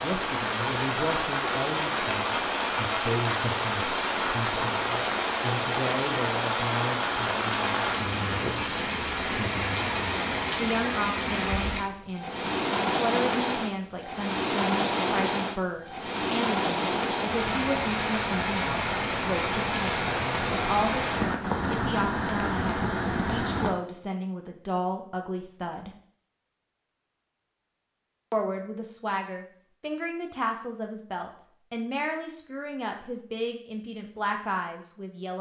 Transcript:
Yesterday we brought his own tent and filled the house completely, and today they are obliged to The young oxen ran past Anderson, fluttered in his hands like some strange, frightened bird. Anderson, as if he were thinking of something else, raised his hand. With all his strength, he hit the oxen on the head, each blow descending with a dull, ugly thud. Forward with a swagger, fingering the tassels of his belt, and merrily screwing up his big, impudent black eyes with yellow